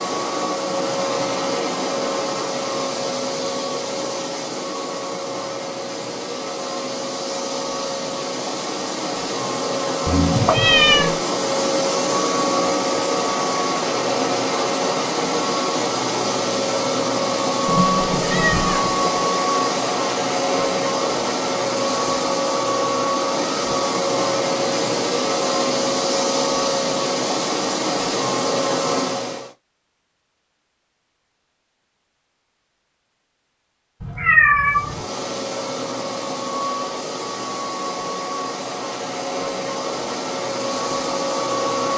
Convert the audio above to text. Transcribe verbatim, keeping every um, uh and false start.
(no speech)